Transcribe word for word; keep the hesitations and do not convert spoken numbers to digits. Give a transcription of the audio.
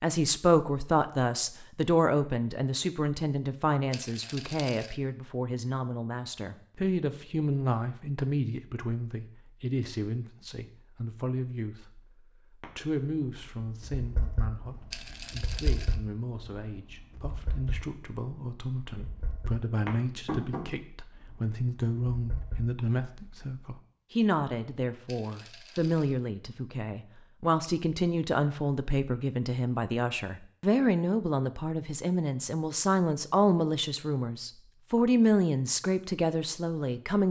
As he spoke or thought thus, the door opened, and the Superintendent of Finances, Fouquet, appeared before his nominal master. The period of human life intermediate between the idiocy of infancy and the folly of youth, two removes from the sin of manhood, and three from the remorse of age. Puffed, indestructible automaton, bred by nature to be kicked when things go wrong in the domestic circle. He nodded, therefore, familiarly to Fouquet, whilst he continued to unfold the paper given to him by the usher. "Very noble on the part of his Eminence, and will silence all malicious rumors. Forty millions scraped together slowly, coming